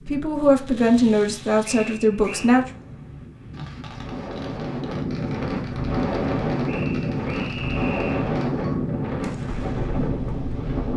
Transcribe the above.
People who have begun to notice the outside of their books naturally.